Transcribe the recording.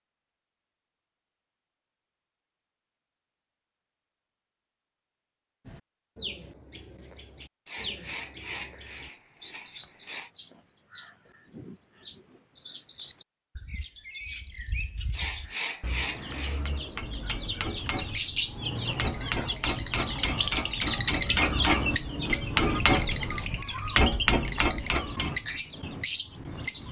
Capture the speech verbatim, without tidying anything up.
(no speech)